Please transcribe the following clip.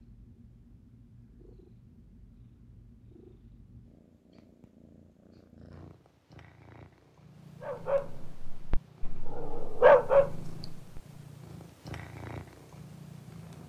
(no speech)